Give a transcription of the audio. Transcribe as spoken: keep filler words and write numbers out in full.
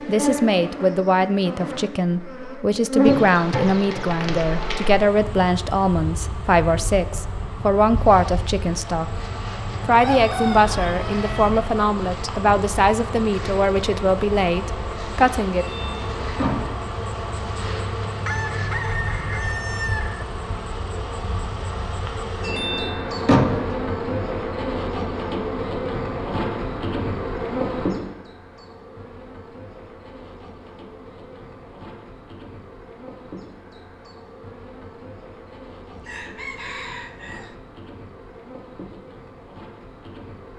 This is made with the white meat of chicken, which is to be ground in a meat grinder, together with blanched almonds, five or six, for one quart of chicken stock. Fry the eggs in butter in the form of an omelette about the size of the meat over which it will be laid, cutting it.